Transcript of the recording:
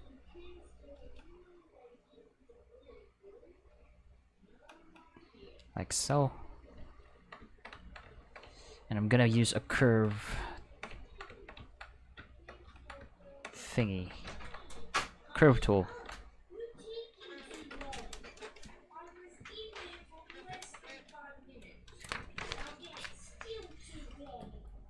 Like so. And I'm gonna use a curve thingy. Curve tool.